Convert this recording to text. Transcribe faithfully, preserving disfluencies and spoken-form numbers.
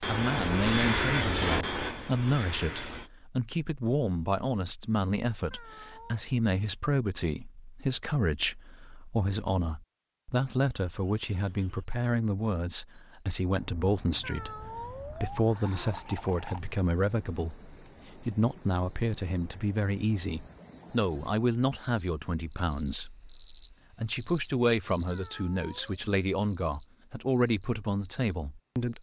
A man may maintain his love, and nourish it, and keep it warm by honest manly effort, as he may his probity, his courage, or his honour. That letter for which he had been preparing the words as he went to Bolton Street, before the necessity for it had become irrevocable, did not now appear to him to be very easy. "No, I will not have your twenty pounds." And she pushed away from her the two notes which Lady Ongar had already put upon the table.